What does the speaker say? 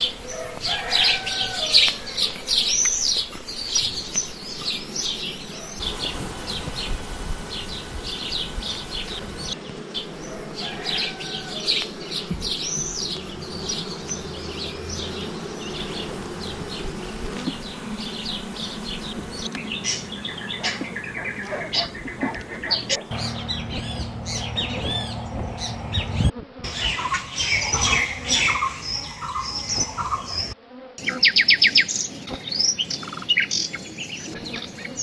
(no speech)